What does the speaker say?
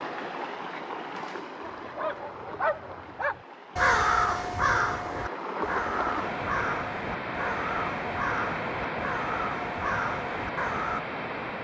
(no speech)